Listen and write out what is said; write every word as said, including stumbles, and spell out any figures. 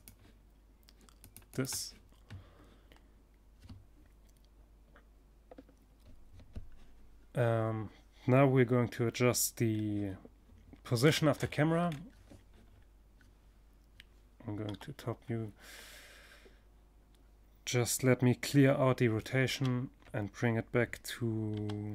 this. Um, now we're going to adjust the position of the camera. I'm going to top view. Just let me clear out the rotation and bring it back to